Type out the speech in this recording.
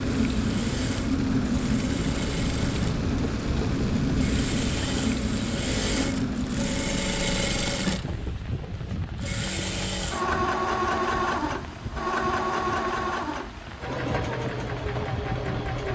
(no speech)